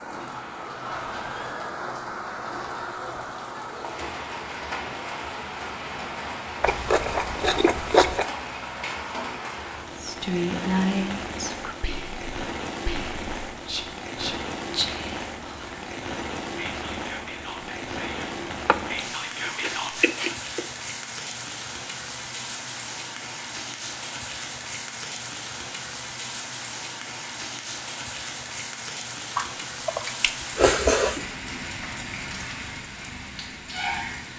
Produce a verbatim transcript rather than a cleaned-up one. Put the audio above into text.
Street lights,